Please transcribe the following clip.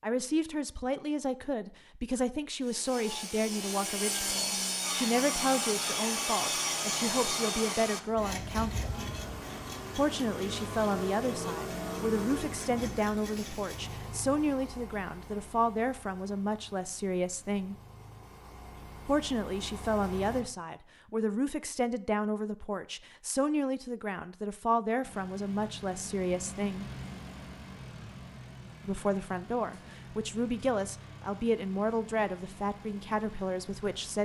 I received her as politely as I could, because I think she was sorry she dared me to walk a ridgepole. She never tells you it's your own fault, and she hopes you'll be a better girl on account of it. Fortunately, she fell on the other side, where the roof extended down over the porch, so nearly to the ground that a fall therefrom was a much less serious thing. Fortunately, she fell on the other side, where the roof extended down over the porch, so nearly to the ground that a fall therefrom was a much less serious thing. Before the front door, which Ruby Gillis, albeit in mortal dread of the fat green caterpillars with which said